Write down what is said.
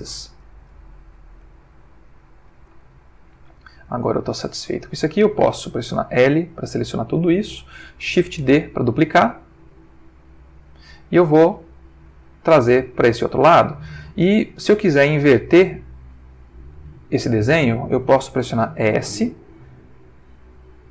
Agora eu estou satisfeito com isso aqui. Eu posso pressionar L para selecionar tudo isso, Shift D para duplicar, e eu vou trazer para esse outro lado. E se eu quiser inverter esse desenho, eu posso pressionar S